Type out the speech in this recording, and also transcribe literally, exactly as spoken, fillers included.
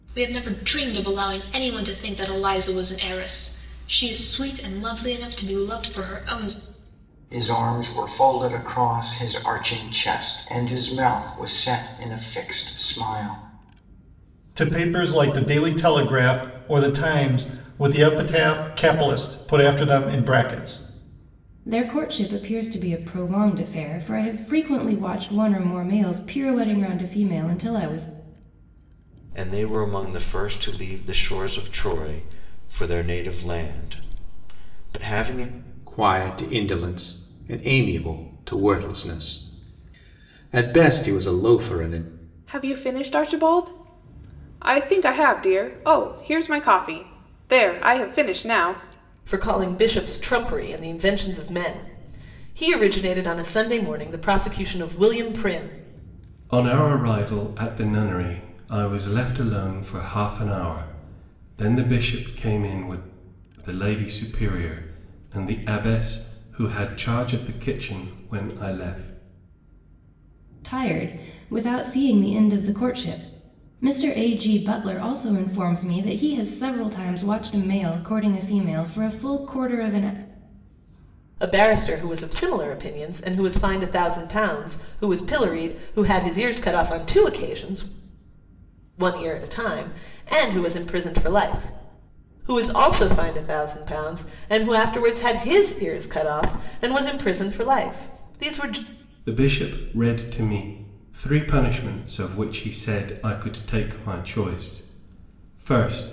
We have never dreamed of allowing anyone to think that Eliza was an heiress. She is sweet and lovely enough to be loved for her own. His arms were folded across his arching chest, and his mouth was set in a fixed smile. To papers like the Daily Telegraph or the Times, with the epitaph "Capitalist" put after them in brackets. Their courtship appears to be a prolonged affair, for I have frequently watched one or more males pirouetting round a female until I was... And they were among the first to leave the shores of Troy for their native land. But having it quiet to indolence, and amiable to worthlessness. At best he was a loafer and an... Have you finished, Archibald? I think I have, dear. Oh, here's my coffee. There, I have finished now. For calling bishops trumpery and the inventions of men. He originated on a Sunday morning the prosecution of William Prynne. On our arrival at the nunnery, I was left alone for half an hour. Then the bishop came in with the lady superior and the abbess who had charge of the kitchen when I left. Tired, without seeing the end of the courtship. Mister A G Butler also informs me that he has several times watched a male courting a female for a full quarter of an hour. A barrister who was of similar opinions, and who was fined a thousand pounds, who was pilloried, who had his ears cut off on two occasions, one ear at a time, and who was imprisoned for life, who was also fined a thousand pounds, and who afterwards had his ears cut off, and was imprisoned for life. These were... The bishop read to me three punishments of which he said I could take my choice. First,